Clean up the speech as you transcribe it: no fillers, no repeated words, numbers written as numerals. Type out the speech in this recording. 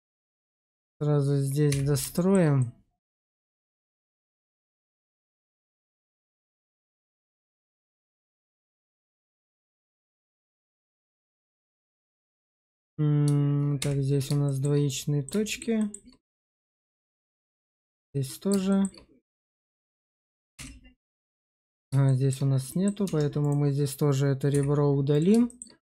Сразу здесь достроим. Так, здесь у нас двоичные точки. Здесь тоже. Здесь у нас нету, поэтому мы здесь тоже это ребро удалим.